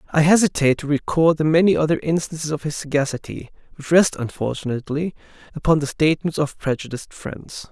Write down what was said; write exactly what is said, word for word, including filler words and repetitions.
I hesitate to recall the many other instances of his sagacity, which rest, unfortunately, upon the statements of prejudiced friends.